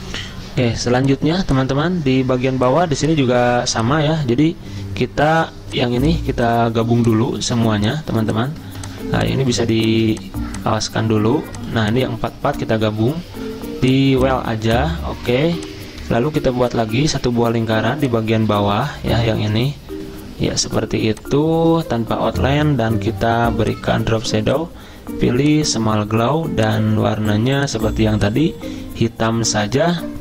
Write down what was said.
Oke, selanjutnya teman-teman di bagian bawah di sini juga sama ya. Jadi kita yang ini kita gabung dulu semuanya teman-teman. Nah ini bisa diawaskan dulu. Nah ini yang 4 part kita gabung di well aja. Oke, lalu kita buat lagi satu buah lingkaran di bagian bawah ya, yang ini ya, seperti itu tanpa outline, dan kita berikan drop shadow. Pilih small glow dan warnanya seperti yang tadi, hitam saja.